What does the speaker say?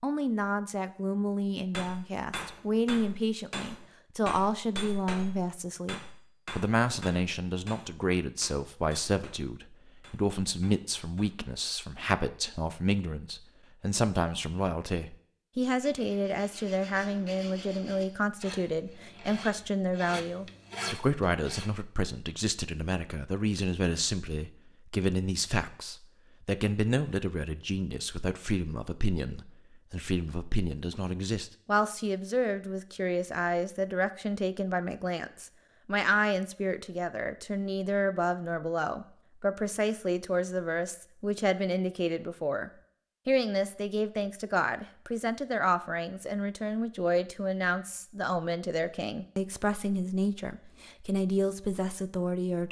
only nods sat gloomily and downcast, waiting impatiently till all should be lying fast asleep. But the mass of the nation does not degrade itself by servitude. It often submits from weakness, from habit, or from ignorance, and sometimes from loyalty. He hesitated as to their having been legitimately constituted, and questioned their value. If great writers have not at present existed in America, the reason is very simply given in these facts. There can be no literary genius without freedom of opinion, and freedom of opinion does not exist. Whilst he observed with curious eyes the direction taken by my glance, my eye and spirit together turned neither above nor below, but precisely towards the verse which had been indicated before. Hearing this, they gave thanks to God, presented their offerings, and returned with joy to announce the omen to their king. Expressing his nature, can ideals possess authority or